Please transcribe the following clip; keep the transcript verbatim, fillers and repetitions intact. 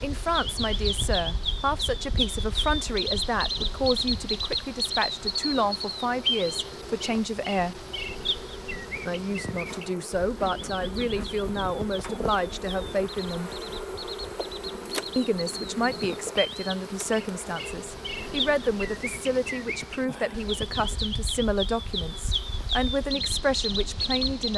In France, my dear sir, half such a piece of effrontery as that would cause you to be quickly dispatched to Toulon for five years for change of air. I used not to do so, but I really feel now almost obliged to have faith in them. Eagerness which might be expected under the circumstances. He read them with a facility which proved that he was accustomed to similar documents, and with an expression which plainly denoted